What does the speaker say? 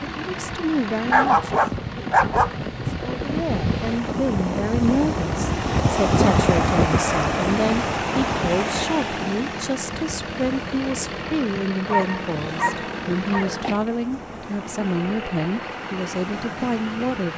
Looks to me very natural." "So yeah, I'm feeling very nervous," said Chatterer to himself, and then he called sharply just as when he was free in the Green Forest. When he was traveling to have someone with him, he was able to find water